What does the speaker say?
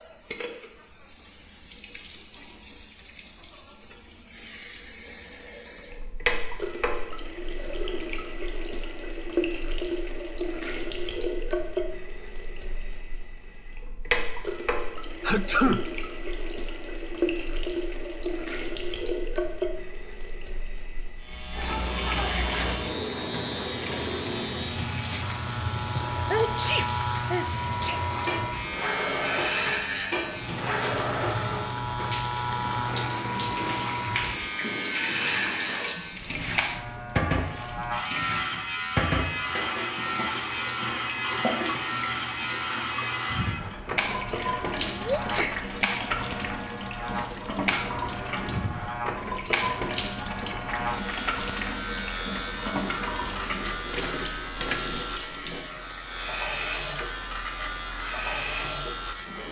(no speech)